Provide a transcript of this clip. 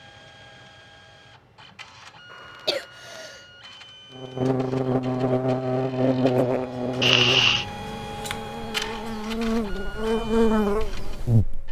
(no speech)